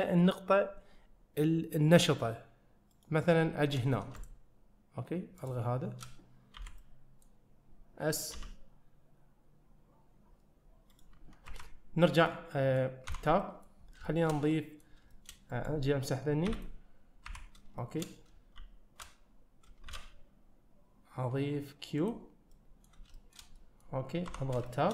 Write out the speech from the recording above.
النقطة النشطة مثلا اجي هنا، اوكي الغي هذا نرجع تاب، خلينا نضيف اجي امسح ذني، اوكي اضيف كيوب، اوكي اضغط تاب